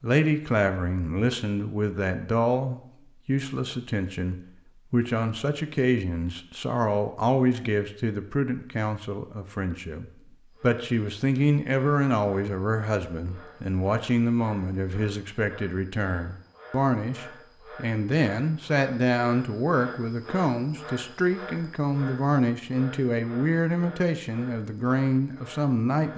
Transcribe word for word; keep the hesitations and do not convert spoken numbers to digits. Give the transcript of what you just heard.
Lady Clavering listened with that dull, useless attention which on such occasions sorrow always gives to the prudent counsel of friendship. But she was thinking ever and always of her husband, and watching the moment of his expected return. Varnish, and then sat down to work with the combs to streak and comb the varnish into a weird imitation of the grain of some night